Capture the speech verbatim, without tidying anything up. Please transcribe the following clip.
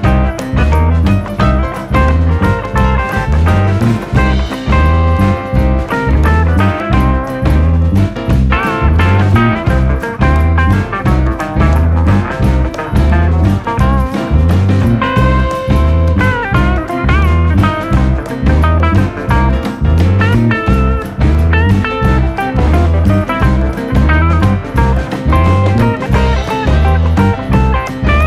(no speech)